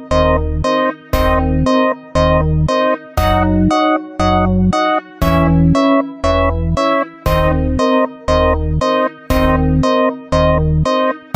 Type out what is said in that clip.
(no speech)